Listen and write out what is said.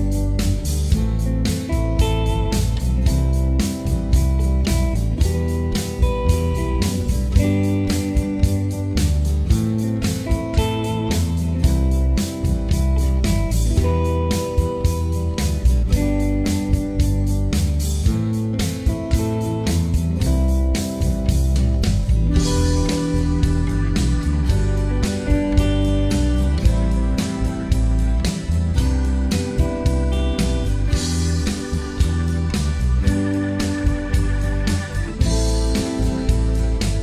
(no speech)